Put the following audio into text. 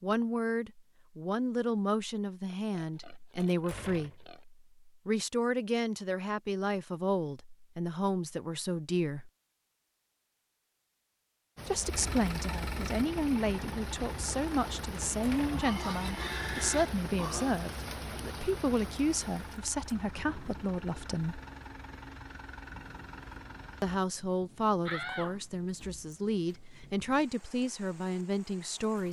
One word, one little motion of the hand, and they were free. Restored again to their happy life of old and the homes that were so dear. Just explain to her that any young lady who talks so much to the same young gentleman will certainly be observed, that people will accuse her of setting her cap at Lord Lufton. The household followed, of course, their mistress's lead, and tried to please her by inventing stories